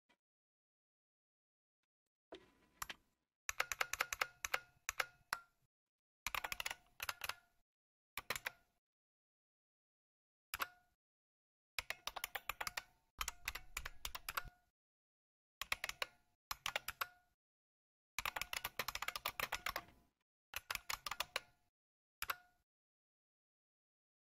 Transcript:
(no speech)